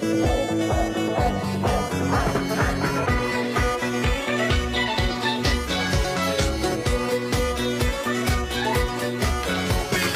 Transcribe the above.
(no speech)